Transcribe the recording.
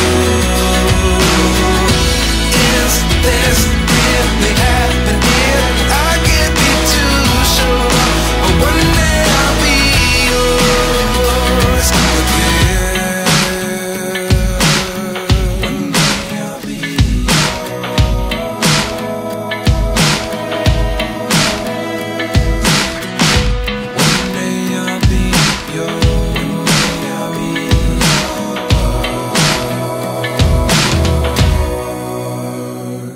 (no speech)